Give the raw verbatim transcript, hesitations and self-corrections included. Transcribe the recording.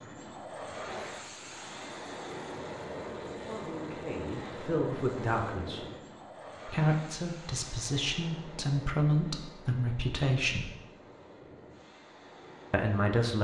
Filled with darkness. Character, disposition, temperament, and reputation. And my desolation.